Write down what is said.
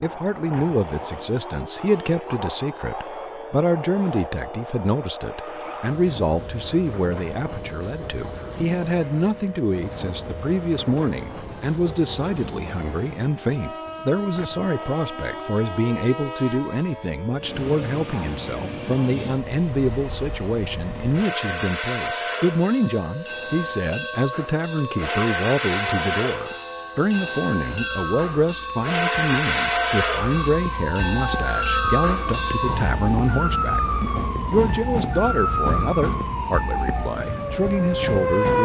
If Hartley knew of its existence, he had kept it a secret, but our German detective had noticed it, and resolved to see where the aperture led to. He had had nothing to eat since the previous morning, and was decidedly hungry and faint. There was a sorry prospect for his being able to do anything much toward helping himself from the unenviable situation in which he had been placed. "Good morning, John," he said, as the tavern keeper waddled to the door. During the forenoon, a well-dressed, fine-looking man, with iron gray hair and mustache, galloped up to the tavern on horseback. "Your jealous daughter, for another," Hartley replied, shrugging his shoulders